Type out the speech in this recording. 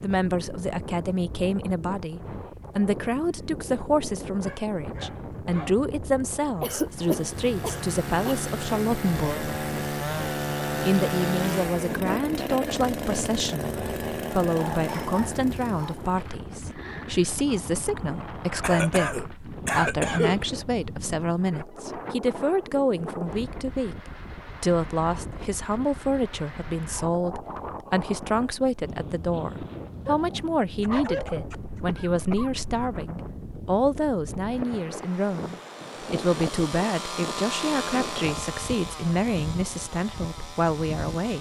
The members of the academy came in a body, and the crowd took the horses from the carriage and drew it themselves through the streets to the palace of Charlottenburg. In the evening there was a grand torchlight procession, followed by a constant round of parties. "She sees the signal," exclaimed Dick, after an anxious wait of several minutes. He deferred going from week to week, till at last his humble furniture had been sold, and his trunks waited at the door. How much more he needed it when he was near starving, all those 9 years in Rome. It will be too bad if Josiah Crabtree succeeds in marrying Mrs. Stanhope while we are away.